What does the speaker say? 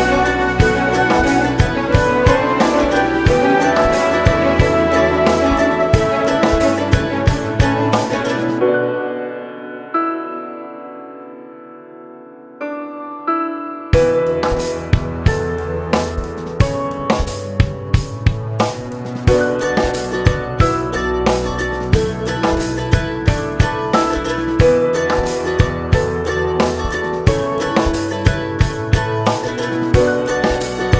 (no speech)